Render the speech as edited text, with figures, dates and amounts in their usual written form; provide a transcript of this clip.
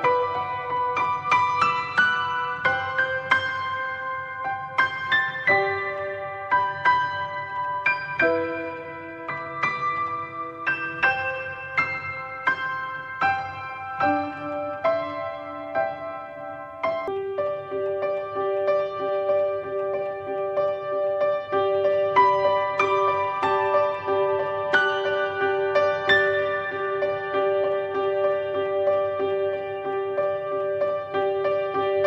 (no speech)